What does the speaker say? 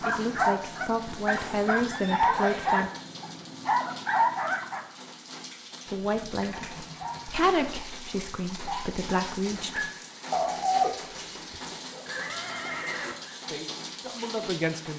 It looks like soft white feathers when it floats down the white blanket. "Haddock!" she screamed, but the black reached. They stumbled up against him